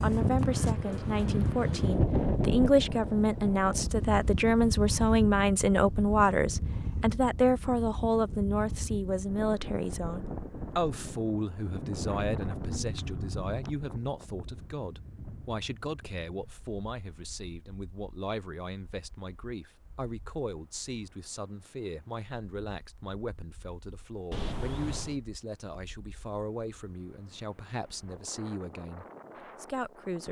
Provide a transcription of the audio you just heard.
On November 2, 1914, the English government announced that the Germans were sowing mines in open waters, and that therefore the whole of the North Sea was a military zone. O fool who have desired and have possessed your desire, you have not thought of God. Why should God care what form I have received and with what livery I invest my grief? I recoiled, seized with sudden fear. My hand relaxed, my weapon fell to the floor. When you receive this letter, I shall be far away from you and shall perhaps never see you again. Scout Cruiser.